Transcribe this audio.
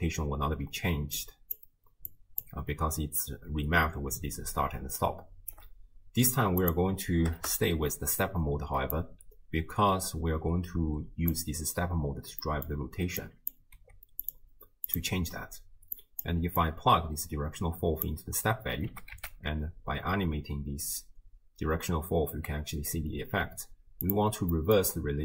application will not be changed because it's remapped with this start and stop. This time we are going to stay with the stepper mode, however, because we are going to use this stepper mode to drive the rotation. To change that, and if I plug this directional fourth into the step value, and by animating this directional fourth, you can actually see the effect. We want to reverse the relation